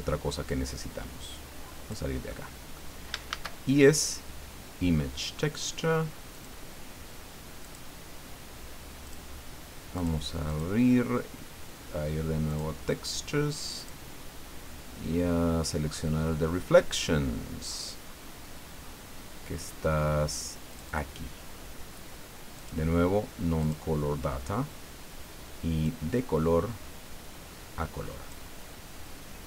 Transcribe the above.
otra cosa que necesitamos. Vamos a salir de acá. Y es Image Texture. Vamos a abrir, a ir de nuevo a Textures y a seleccionar el de Reflections, que estás aquí. De nuevo, Non-Color Data y de color a color.